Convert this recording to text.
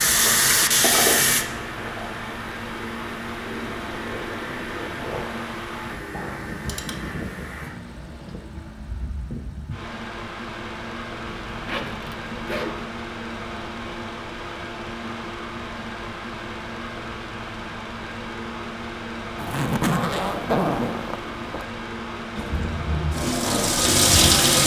(no speech)